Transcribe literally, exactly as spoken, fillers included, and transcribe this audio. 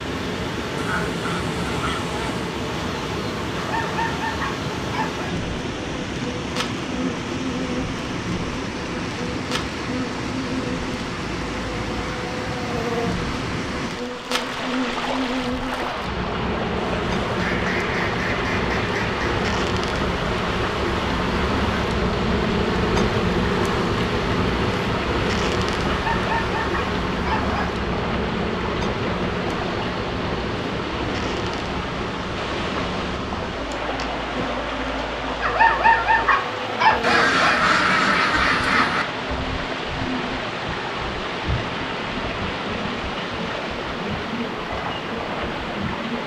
(no speech)